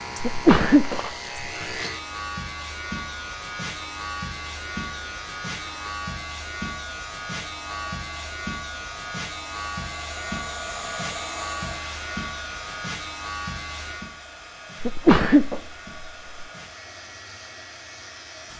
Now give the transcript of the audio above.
(no speech)